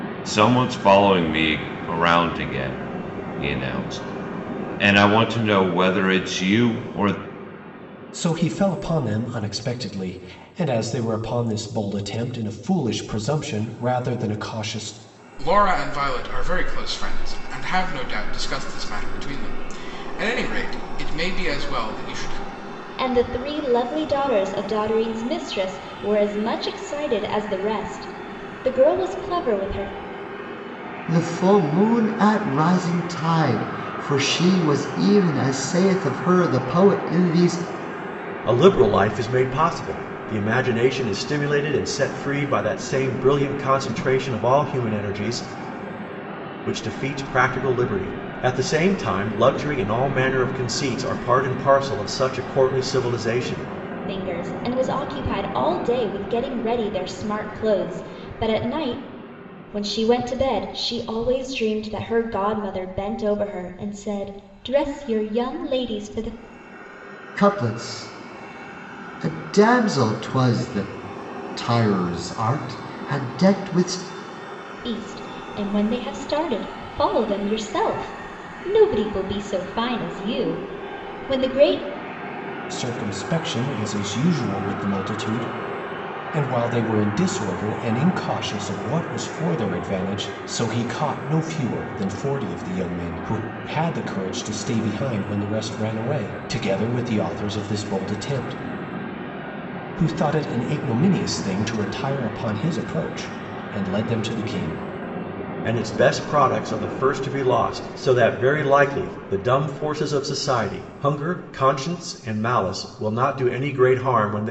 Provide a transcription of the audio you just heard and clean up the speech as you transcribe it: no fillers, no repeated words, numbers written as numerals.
Someone's following me around again, he announced, and I want to know whether it's you or... So he fell upon them unexpectedly, and as they were upon this bold attempt in a foolish presumption rather than a cautious... Laura and Violet are very close friends, and have no doubt discussed this matter between them. At any rate, it may be as well that you should... And the 3 lovely daughters of Doderine's mistress were as much excited as the rest. The girl was clever with her. The full moon at rising tide, for she was even as saith of her the poet in these... A liberal life is made possible. The imagination is stimulated and set free by that same brilliant concentration of all human energies which defeats practical liberty. At the same time, luxury and all manner of conceits are part and parcel of such a courtly civilization. Fingers, and was occupied all day with getting ready their smart clothes, but at night, when she went to bed, she always dreamed that her godmother bent over her and said, "Dress your young ladies for the..." Couplets. A damsel 'twas that Tyrer's art had decked with feast, and when they have started, follow them yourself. Nobody will be so fine as you. When the great circumspection is as usual with the multitude, and while they were in disorder and incautious of what was for their advantage, so he caught no fewer than 40 of the young men who had the courage to stay behind when the rest ran away, together with the authors of this bold attempt, who thought it an ignominious thing to retire upon his approach, and led them to the king. And its best products are the first to be lost, so that very likely the dumb forces of society, hunger, conscience, and malice, will not do any great harm when